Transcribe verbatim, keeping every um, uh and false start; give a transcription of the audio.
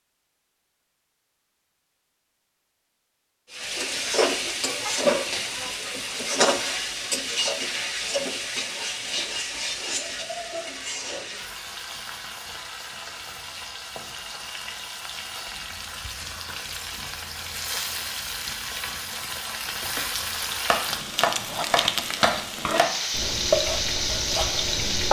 (no speech)